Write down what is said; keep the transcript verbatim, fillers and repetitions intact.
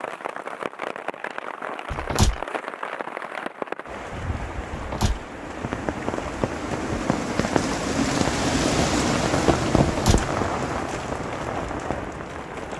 (no speech)